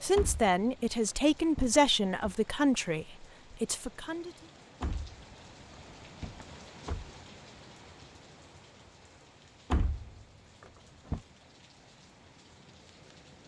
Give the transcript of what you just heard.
Since then, it has taken possession of the country. Its fecundity...